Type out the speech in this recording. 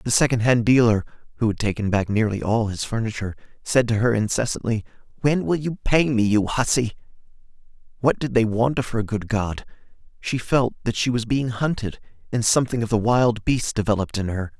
The second-hand dealer, who had taken back nearly all his furniture, said to her incessantly, "When will you pay me, you hussy?" What did they want of her, good God? She felt that she was being hunted, and something of the wild beast developed in her.